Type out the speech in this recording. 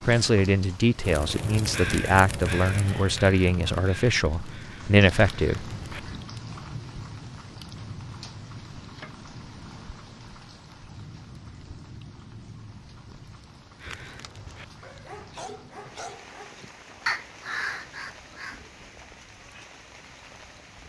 Translated into details, it means that the act of learning or studying is artificial and ineffective.